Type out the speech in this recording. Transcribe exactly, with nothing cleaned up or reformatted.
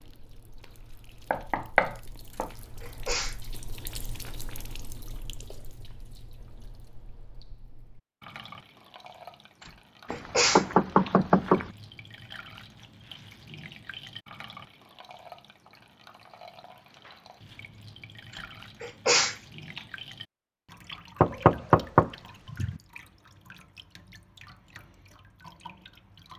(no speech)